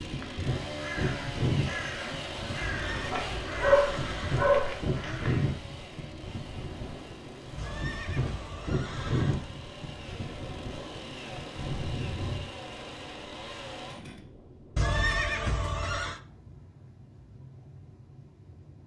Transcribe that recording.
(no speech)